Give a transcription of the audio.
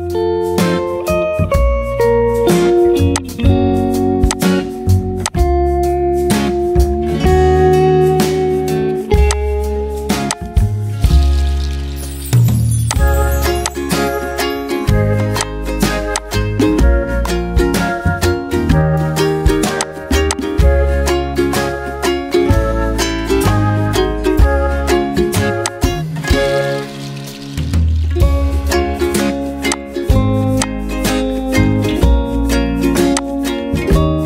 (no speech)